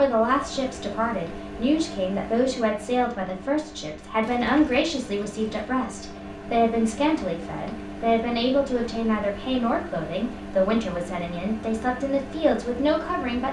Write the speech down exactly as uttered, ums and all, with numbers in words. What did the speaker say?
Before the last ships departed, news came that those who had sailed by the first ships had been ungraciously received at rest. They had been scantily fed, they had been able to obtain neither pay nor clothing. The winter was setting in, they slept in the fields with no covering but